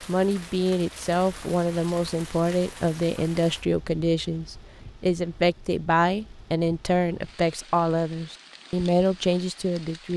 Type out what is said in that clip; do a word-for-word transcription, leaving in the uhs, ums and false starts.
Money being itself one of the most important of the industrial conditions is infected by and in turn affects all others. The metal changes to a degree